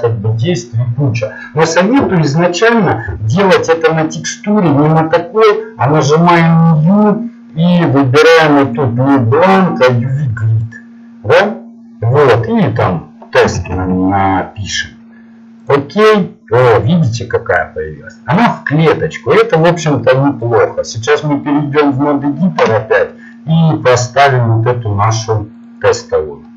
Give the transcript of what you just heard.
как бы действий куча. Но советую изначально делать это на текстуре, не на такой, а нажимаем New и выбираем вот тут не Blank, а UV Grid. Да? Вот, и там тест напишем. Окей, о, видите, какая появилась? Она в клеточку, это в общем-то неплохо. Сейчас мы перейдем в мод эдитор опять и поставим вот эту нашу тестовую.